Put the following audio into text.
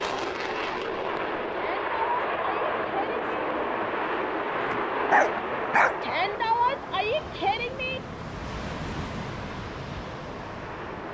$10? Are you kidding me?